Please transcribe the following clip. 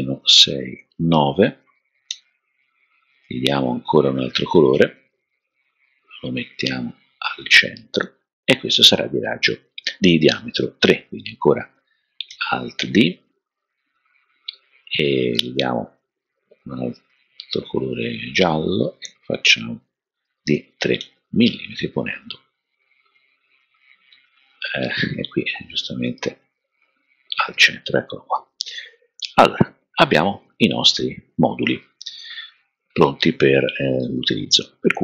6, 9, vediamo ancora un altro colore, lo mettiamo al centro e questo sarà di raggio di diametro 3, quindi ancora Alt D e vediamo un altro colore giallo e lo facciamo di 3 mm ponendo e qui giustamente al centro, eccolo qua. Allora abbiamo i nostri moduli pronti per l'utilizzo, per cui